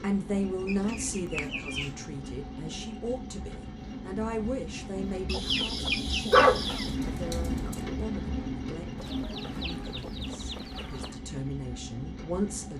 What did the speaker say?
and they will now see their cousin treated as she ought to be, and I wish they may be heartily ashamed of their own abominable neglect. His determination, once